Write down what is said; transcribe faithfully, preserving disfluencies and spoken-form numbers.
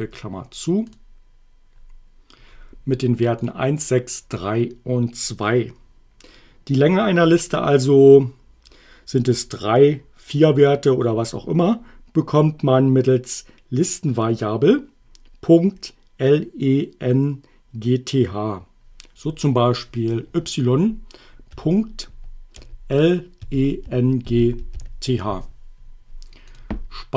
Klammer zu, mit den Werten eins, sechs, drei und zwei. Die Länge einer Liste also, sind es drei, vier Werte oder was auch immer, bekommt man mittels Listenvariabel .length. So zum Beispiel y.length.